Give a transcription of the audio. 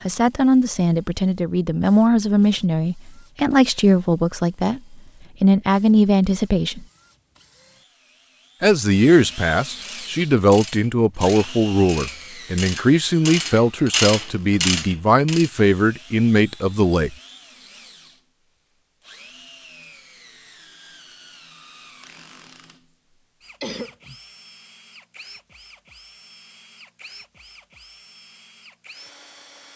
I sat down on the sand and pretended to read the Memoirs of a Missionary. Aunt likes cheerful books like that, in an agony of anticipation. As the years passed, she developed into a powerful ruler, and increasingly felt herself to be the divinely favored inmate of the lake.